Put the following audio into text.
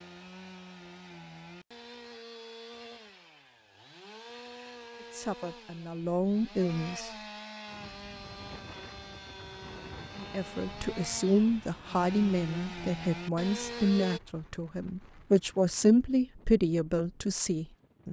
It suffered under long illness. An effort to assume the hearty manner that had once been natural to him, which was simply pitiable to see.